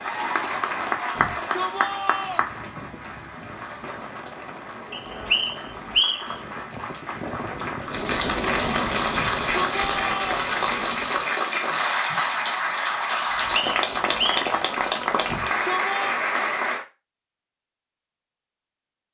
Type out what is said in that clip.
Come on! Come on! Come on!